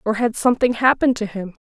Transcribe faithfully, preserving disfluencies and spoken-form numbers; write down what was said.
or had something happened to him?